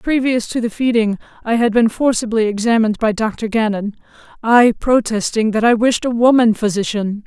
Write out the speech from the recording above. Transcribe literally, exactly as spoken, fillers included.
Previous to the feeding, I had been forcibly examined by Doctor Gannon, I protesting that I wished a woman physician.